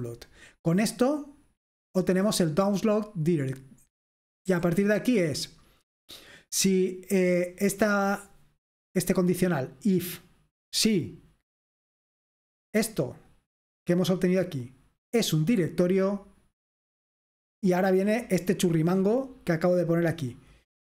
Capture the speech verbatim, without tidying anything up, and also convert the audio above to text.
Con esto obtenemos el download direct. Y a partir de aquí es, si eh, esta, este condicional, if, si esto que hemos obtenido aquí es un directorio, y ahora viene este churrimango que acabo de poner aquí.